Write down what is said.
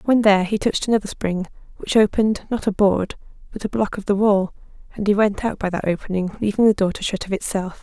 When there he touched another spring, which opened not a board, but a block of the wall, and he went out by that opening, leaving the door to shut of itself.